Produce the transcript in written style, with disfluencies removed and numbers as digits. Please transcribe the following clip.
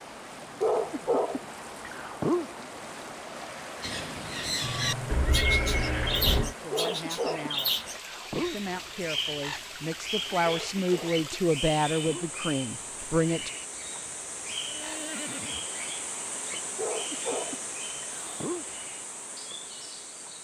Mix them out carefully. Mix the flour smoothly to a batter with the cream. Bring it.